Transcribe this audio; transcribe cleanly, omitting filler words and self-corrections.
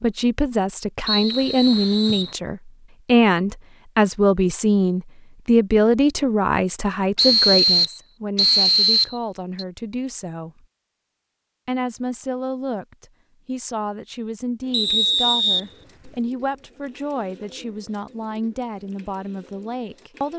but she possessed a kindly and winning nature, and, as will be seen, the ability to rise to heights of greatness when necessity called on her to do so. And as Masilla looked, he saw that she was indeed his daughter, and he wept for joy that she was not lying dead in the bottom of the lake. All the